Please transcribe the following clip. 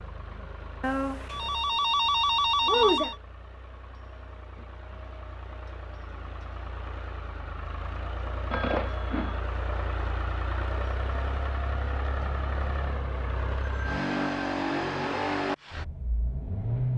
What was that?